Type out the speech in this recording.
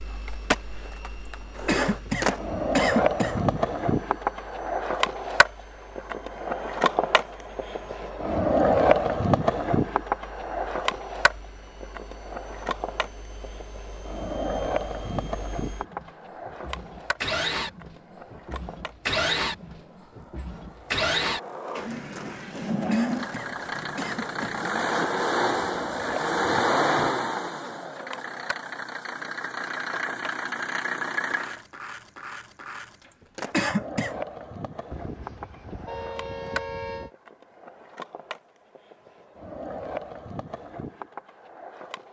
(no speech)